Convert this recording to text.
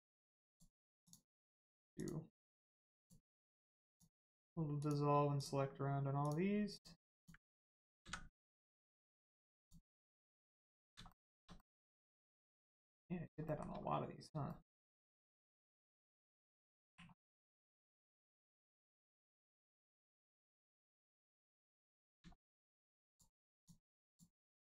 We'll dissolve and select around on all these. Yeah, I did that on a lot of these, huh?